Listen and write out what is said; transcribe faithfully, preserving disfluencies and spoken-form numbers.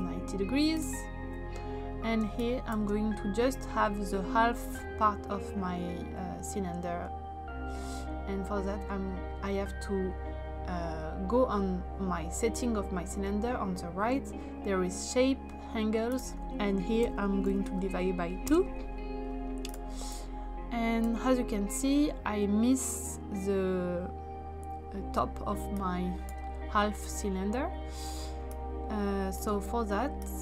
ninety degrees, and here I'm going to just have the half part of my uh, cylinder, and for that I'm, I have to uh, go on my setting of my cylinder. On the right there is shape, angles, and here I'm going to divide by two. And as you can see, I miss the uh, top of my half cylinder, uh, so for that